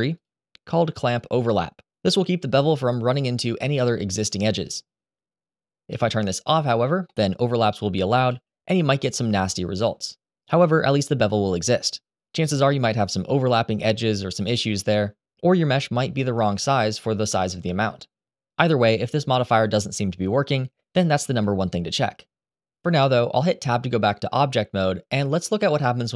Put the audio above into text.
called clamp overlap. This will keep the bevel from running into any other existing edges. If I turn this off, however, then overlaps will be allowed, and you might get some nasty results. However, at least the bevel will exist. Chances are you might have some overlapping edges or some issues there, or your mesh might be the wrong size for the size of the amount. Either way, if this modifier doesn't seem to be working, then that's the #1 thing to check. For now though, I'll hit Tab to go back to object mode, and let's look at what happens